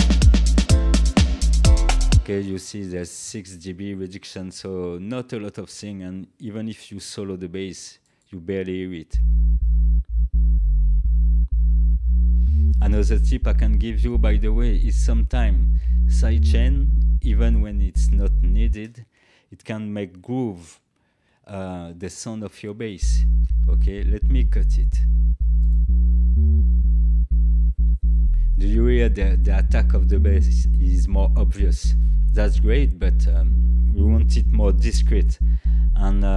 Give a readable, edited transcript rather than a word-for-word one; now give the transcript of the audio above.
Okay, you see there's 6 dB reduction, so not a lot of thing, and even if you solo the bass, you barely hear it. Another tip I can give you, by the way, is sometimes sidechain, even when it's not needed, it can make groove the sound of your bass. Okay, let me cut it. Do you hear the attack of the bass is more obvious? That's great, but we want it more discreet. And